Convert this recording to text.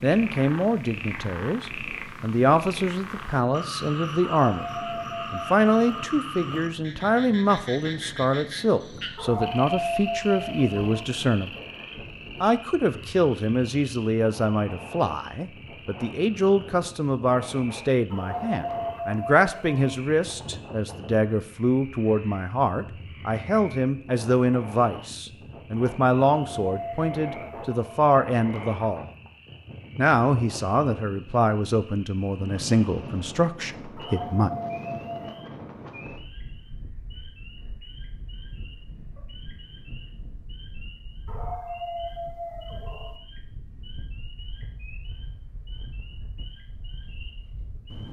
Then came more dignitaries, and the officers of the palace and of the army, and finally 2 figures entirely muffled in scarlet silk, so that not a feature of either was discernible. I could have killed him as easily as I might a fly, but the age-old custom of Barsoom stayed my hand, and grasping his wrist as the dagger flew toward my heart, I held him as though in a vice, and with my longsword pointed to the far end of the hall. Now he saw that her reply was open to more than a single construction. It might.